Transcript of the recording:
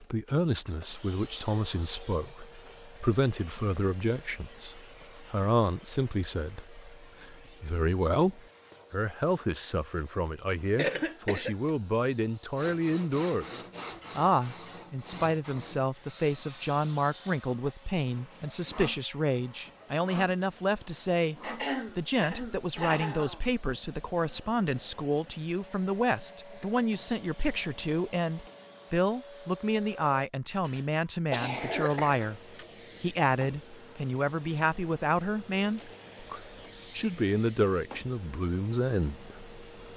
The earnestness with which Thomasin spoke prevented further objections. Her aunt simply said, "Very well. Her health is suffering from it, I hear, for she will bide entirely indoors." Ah! In spite of himself, the face of John Mark wrinkled with pain and suspicious rage. I only had enough left to say, "The gent that was writing those papers to the correspondence school to you from the West, the one you sent your picture to, and... Bill, look me in the eye and tell me man to man that you're a liar." He added, "Can you ever be happy without her, man?" "Should be in the direction of Bloom's End."